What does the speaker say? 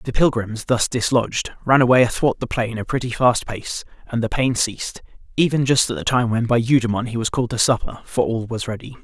The pilgrims, thus dislodged, ran away athwart the plain at a pretty fast pace, and the pain ceased, even just at the time when by Eudemon he was called to supper, for all was ready.